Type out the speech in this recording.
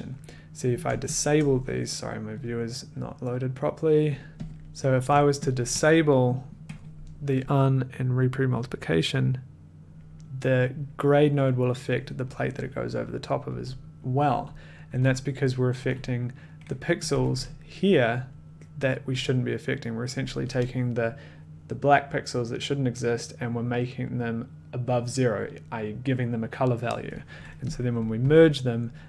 See if I disable these, sorry, my viewer's not loaded properly. So if I was to disable the un and repre multiplication, the grade node will affect the plate that it goes over the top of as well. And that's because we're affecting the pixels here that we shouldn't be affecting. We're essentially taking the black pixels that shouldn't exist and we're making them above 0, i.e. giving them a color value. And so then when we merge them,